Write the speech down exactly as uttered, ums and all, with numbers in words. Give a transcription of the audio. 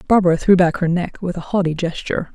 Barbara threw back her neck with a haughty gesture.